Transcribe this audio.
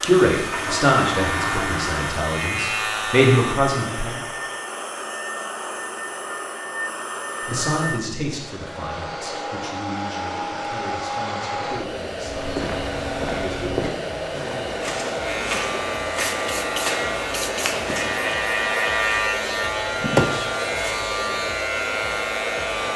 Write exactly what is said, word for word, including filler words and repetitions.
Curate, astonished at his quickness and intelligence, made him a present of pen. The sign of his taste for the fine arts, which he usually carried his friends for two days.